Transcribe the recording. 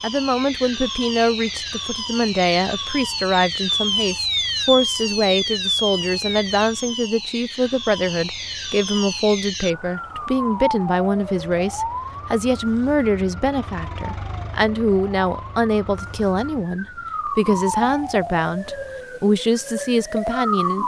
At the moment when Peppino reached the foot of the Mandea, a priest arrived in some haste, forced his way through the soldiers, and advancing to the chief of the Brotherhood, gave him a folded paper. Being bitten by one of his race, has yet murdered his benefactor, and who, now unable to kill anyone, because his hands are bound, wishes to see his companion in